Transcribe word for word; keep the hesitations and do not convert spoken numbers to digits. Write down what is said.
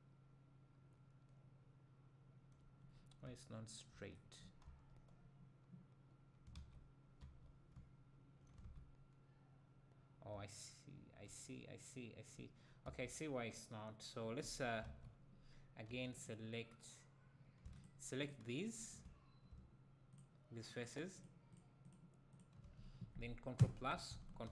Why it's not straight? Oh, I see, I see, I see, I see. Okay, I see why it's not. So let's uh, again select select these these faces, then Control plus, Control